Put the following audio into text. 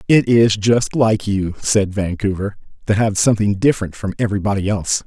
"It is just like you," said Vancouver, "to have something different from everybody else."